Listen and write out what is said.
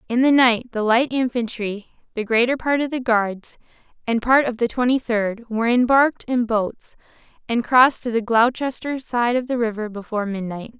In the night, the light infantry, the greater part of the guards, and part of the 23rd were embarked in boats, and crossed to the Gloucester side of the river before midnight.